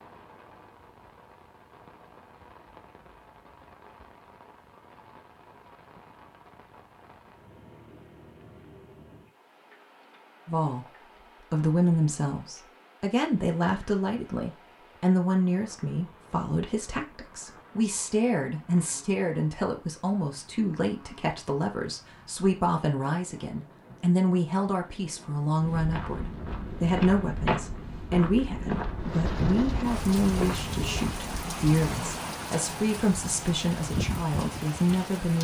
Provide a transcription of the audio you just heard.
Of all of the women themselves. Again, they laughed delightedly, and the one nearest me followed his tactics. We stared and stared until it was almost too late to catch the levers, sweep off and rise again, and then we held our peace for a long run upward. They had no weapons, and we had, but we had no wish to shoot, fearless, as free from suspicion as a child who has never been